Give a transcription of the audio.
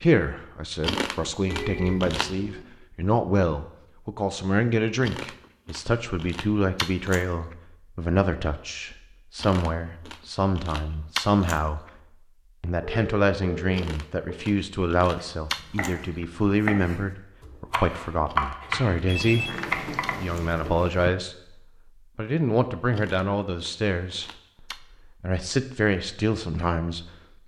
"Here," I said, brusquely, taking him by the sleeve. "You're not well. We'll call somewhere and get a drink." His touch would be too like a betrayal. With another touch, somewhere, sometime, somehow, in that tantalizing dream that refused to allow itself either to be fully remembered or quite forgotten. "Sorry, Daisy," the young man apologized, "but I didn't want to bring her down all those stairs. And I sit very still sometimes,